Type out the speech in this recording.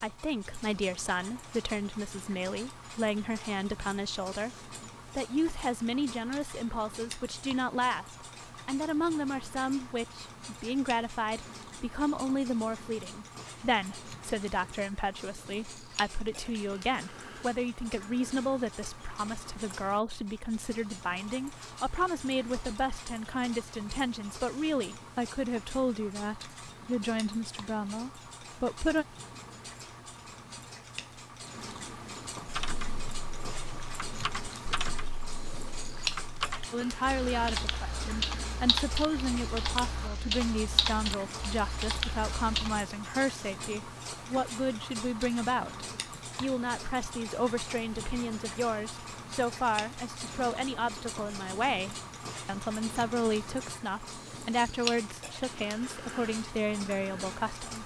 "I think, my dear son," returned Mrs. Maylie, laying her hand upon his shoulder, "that youth has many generous impulses which do not last, and that among them are some which, being gratified, become only the more fleeting." "Then," said the doctor impetuously, "I put it to you again, whether you think it reasonable that this promise to the girl should be considered binding, a promise made with the best and kindest intentions, but really—" "I could have told you that," rejoined Mr. Brownlow, "but put on—" entirely out of the question, and supposing it were possible to bring these scoundrels to justice without compromising her safety, what good should we bring about? You will not press these overstrained opinions of yours so far as to throw any obstacle in my way." The gentlemen severally took snuff, and afterwards shook hands according to their invariable custom.